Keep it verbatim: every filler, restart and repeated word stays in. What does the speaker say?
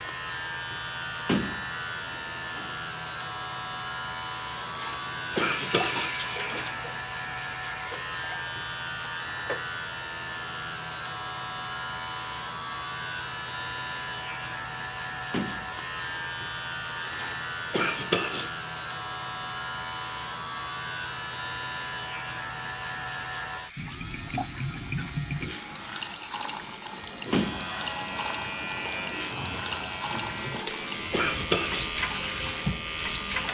(no speech)